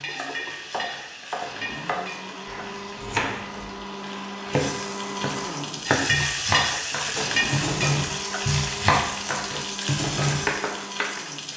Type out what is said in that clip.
(no speech)